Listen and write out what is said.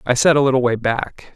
I said a little way back.